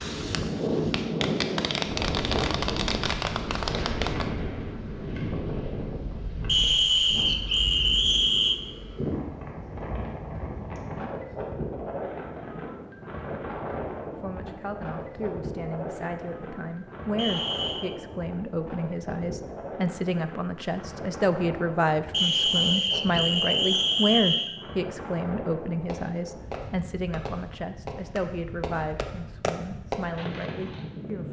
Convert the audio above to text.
Kalganov, too, was standing beside you at the time. "Where?" he exclaimed, opening his eyes, and sitting up on the chest, as though he had revived from swoon, smiling brightly. "Where?" he exclaimed, opening his eyes, and sitting up on the chest, as though he had revived from swoon, smiling brightly.